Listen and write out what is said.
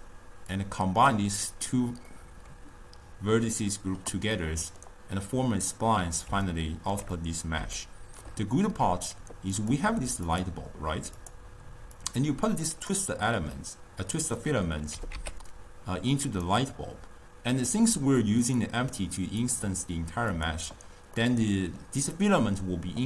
and combine these two vertices group together and form a splines, finally output this mesh. The good part is we have this light bulb, right? And you put this twisted filament into the light bulb. And since we're using the empty to instance the entire mesh, then this filament will be